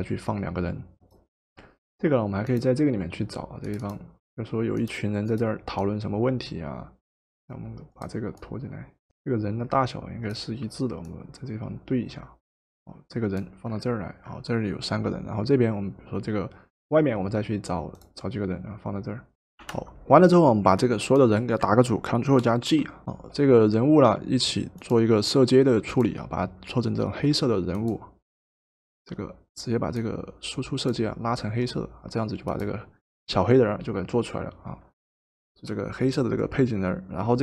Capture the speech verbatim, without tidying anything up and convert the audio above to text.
去放两个人。这个我们还可以在这个里面去找啊，这个地方，比如说有一群人在这儿讨论什么问题啊，那我们把这个拖进来。这个人的大小应该是一致的，我们在这地方对一下。哦，这个人放到这儿来，好，这里有三个人，然后这边我们比如说这个外面我们再去找找几个人，然后放到这儿。好，完了之后我们把这个所有的人给它打个组 ，Ctrl 加 G 啊，这个人物呢一起做一个色阶的处理啊，把它做成这种黑色的人物。这个直接把这个输出色阶啊拉成黑色啊，这样子就把这个小黑人就给做出来了啊，就这个黑色的这个配景人，然后这